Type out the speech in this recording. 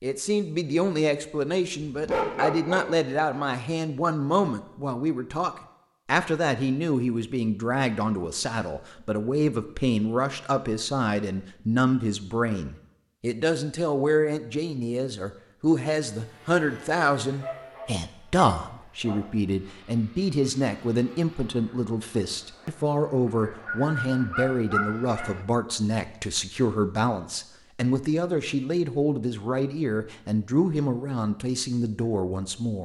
It seemed to be the only explanation, but I did not let it out of my hand one moment while we were talking. After that, he knew he was being dragged onto a saddle, but a wave of pain rushed up his side and numbed his brain. It doesn't tell where Aunt Jane is or who has the 100,000. "And Dom," she repeated, and beat his neck with an impotent little fist. Far over, one hand buried in the ruff of Bart's neck to secure her balance, and with the other she laid hold of his right ear and drew him around facing the door once more.